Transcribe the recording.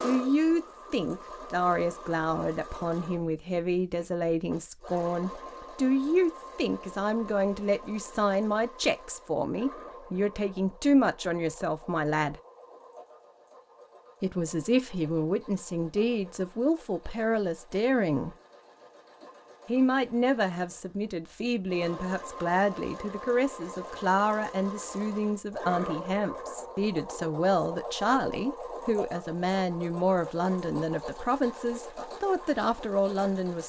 Do you think, Darius glowered upon him with heavy, desolating scorn, do you think as I'm going to let you sign my cheques for me? You're taking too much on yourself, my lad. It was as if he were witnessing deeds of wilful, perilous daring. He might never have submitted feebly and perhaps gladly to the caresses of Clara and the soothings of Auntie Hamps, feeded so well that Charlie, who as a man knew more of London than of the provinces, thought that after all London was